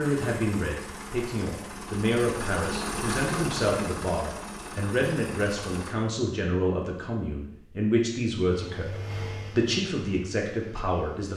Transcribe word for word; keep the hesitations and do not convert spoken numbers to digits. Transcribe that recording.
It had been read, Pétion, the mayor of Paris, presented himself at the bar and read an address from the Council General of the Commune, in which these words occur: "The chief of the executive power is the